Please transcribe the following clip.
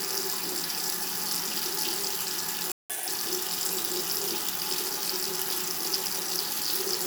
(no speech)